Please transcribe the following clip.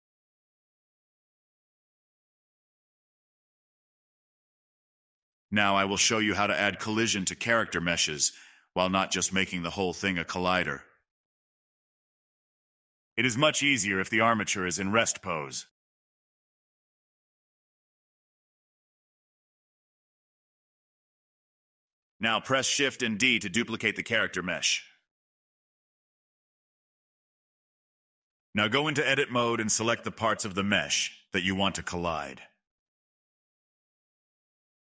Now I will show you how to add collision to character meshes, while not just making the whole thing a collider. It is much easier if the armature is in rest pose. Now press Shift and D to duplicate the character mesh. Now go into Edit mode and select the parts of the mesh that you want to collide.